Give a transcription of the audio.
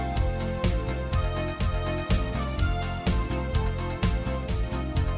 (no speech)